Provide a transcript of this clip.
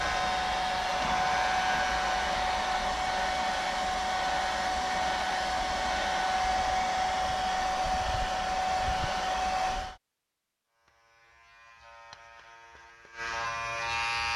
(no speech)